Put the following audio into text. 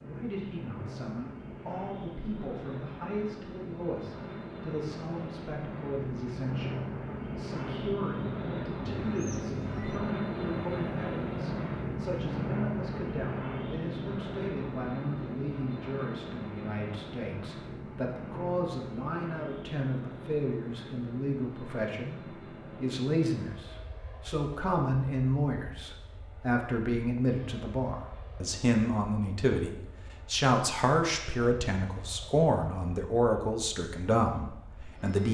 Why did he not summon all the people from the highest to the lowest to the solemn spectacle of his ascension, securing multitudes from the open heavens, such as none of us could doubt? It is been stated by one of the leading jurists in the United States that the cause of 9 out of 10 of the failures in the legal profession is laziness, so common in lawyers after being admitted to the bar. His hymn on the Nativity shouts harsh puritanical scorn on the oracles stricken dumb, and the